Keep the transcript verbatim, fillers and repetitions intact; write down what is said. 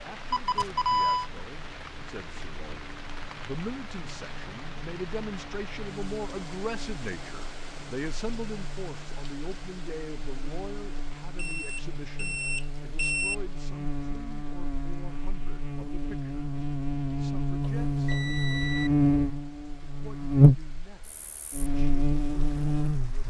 After the gold fiasco, said Sewell, the militant section made a demonstration of a more aggressive nature. They assembled in force on the opening day of the Royal Academy exhibition and destroyed some three or four hundred of the pictures. Suffragettes. What do you do next?